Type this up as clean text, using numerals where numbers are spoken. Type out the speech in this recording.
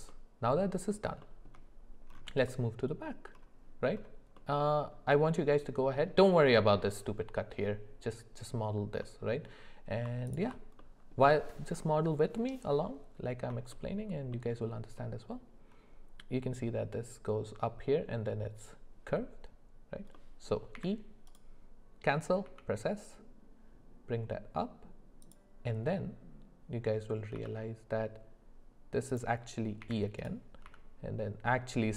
Now that this is done, let's move to the back, right? I want you guys to go ahead. Don't worry about this stupid cut here. Just model this, right? And yeah, just model with me along like I'm explaining, and you guys will understand as well. You can see that this goes up here and then it's curved, right? So E, cancel, press S, bring that up, and then you guys will realize that this is actually E again, and then actually